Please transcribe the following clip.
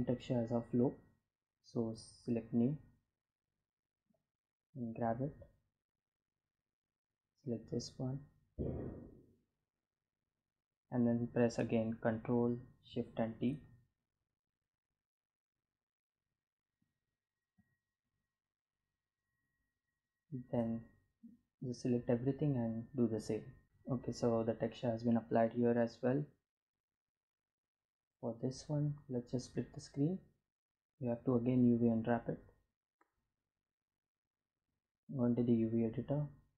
texture as a flow. So select new and grab it, select this one and then press again Ctrl Shift and T. Then just select everything and do the same. Okay, so the texture has been applied here as well. For this one, let's just split the screen. You have to again UV unwrap it. Go into the UV editor,